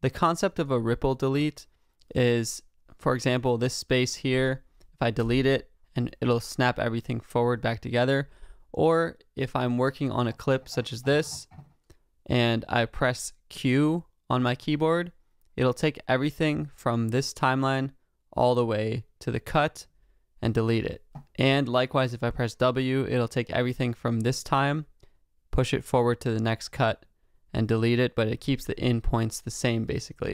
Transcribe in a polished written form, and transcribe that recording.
The concept of a ripple delete is, for example, this space here, if I delete it and it'll snap everything forward back together. Or if I'm working on a clip such as this and I press Q on my keyboard, it'll take everything from this timeline all the way to the cut and delete it. And likewise, if I press W, it'll take everything from this time, push it forward to the next cut and delete it, but it keeps the endpoints the same basically.